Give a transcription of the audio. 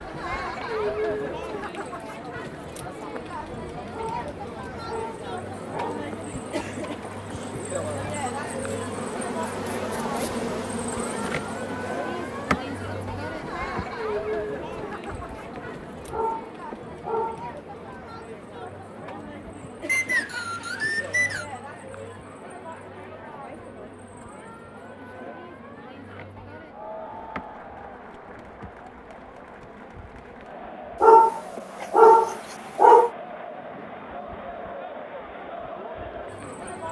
(no speech)